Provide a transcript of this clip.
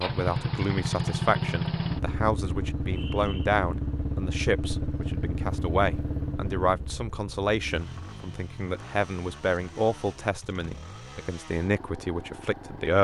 not without a gloomy satisfaction, the houses which had been blown down and the ships which had been cast away, and derived some consolation from thinking that heaven was bearing awful testimony against the iniquity which afflicted the earth.